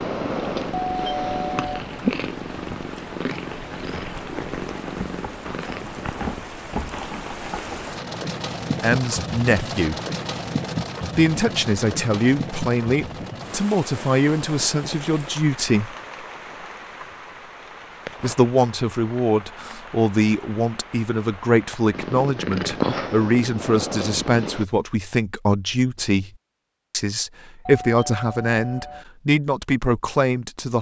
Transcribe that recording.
And nephew. The intention is, I tell you, plainly, to mortify you into a sense of your duty. Is the want of reward, or the want even of a grateful acknowledgement, a reason for us to dispense with what we think our duty? If they are to have an end, need not be proclaimed to the